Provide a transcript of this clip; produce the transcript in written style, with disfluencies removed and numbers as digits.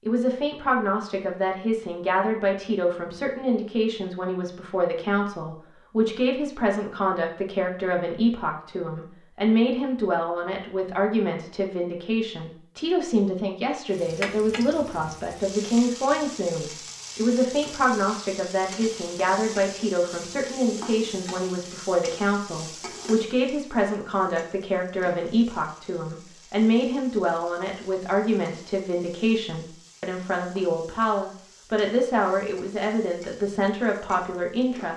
It was a faint prognostic of that hissing gathered by Tito from certain indications when he was before the council, which gave his present conduct the character of an epoch to him, and made him dwell on it with argumentative vindication. Tito seemed to think yesterday that there was little prospect of the king's going soon. It was a faint prognostic of that hissing gathered by Tito from certain indications when he was before the council, which gave his present conduct the character of an epoch to him, and made him dwell on it with argumentative vindication. In front of the old palace, but at this hour it was evident that the center of popular interest